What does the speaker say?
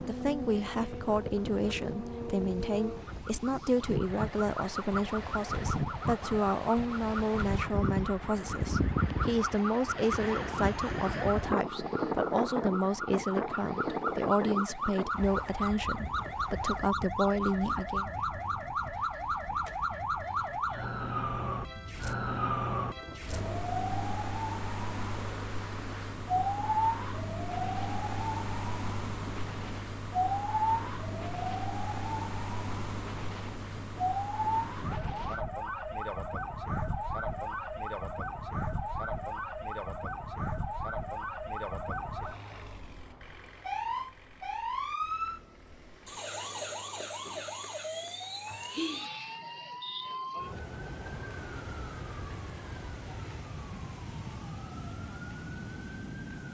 The thing we have called intuition, they maintain, is not due to irregular or supernatural causes, but to our own normal natural mental processes. He is the most easily excited of all types, but also the most easily calmed. The audience paid no attention, but took up the violin again.